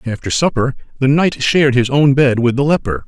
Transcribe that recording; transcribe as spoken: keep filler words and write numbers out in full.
After supper, the knight shared his own bed with the leper.